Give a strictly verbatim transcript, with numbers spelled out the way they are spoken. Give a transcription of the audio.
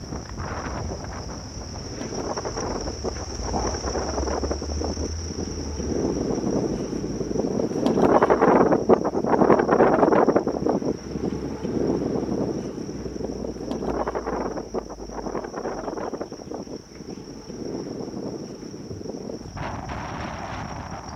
(no speech)